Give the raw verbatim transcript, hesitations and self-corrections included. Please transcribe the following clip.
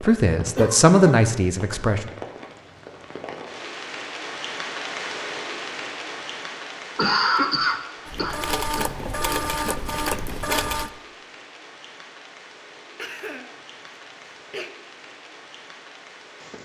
Truth is that some of the niceties of expression